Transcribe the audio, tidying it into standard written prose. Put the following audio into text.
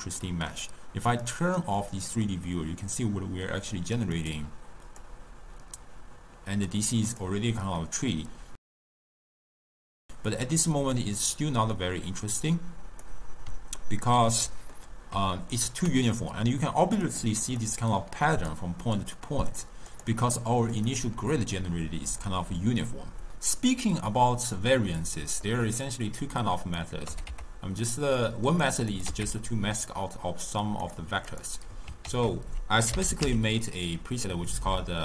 electricity mesh. If I turn off this 3D viewer, you can see what we are actually generating, and this is already kind of a tree. But at this moment, it's still not very interesting because it's too uniform, and you can obviously see this kind of pattern from point to point because our initial grid generated is kind of uniform. Speaking about variances, there are essentially two kind of methods. One method is just to mask out of some of the vectors. So I specifically made a preset which is called